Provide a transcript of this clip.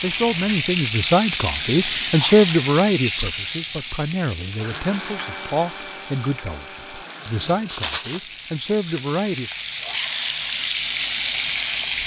They sold many things besides coffee, and served a variety of purposes, but primarily they were temples of talk and good fellowship. Besides coffee, and served a variety of